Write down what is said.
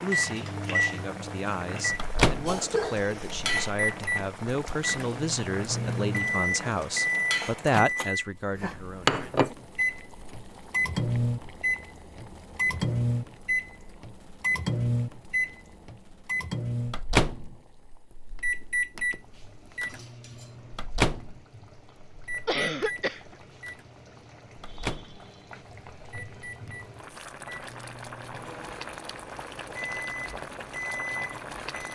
Lucy, blushing up to the eyes, had once declared that she desired to have no personal visitors at Lady Fawn's house, but that, as regarded her own friend.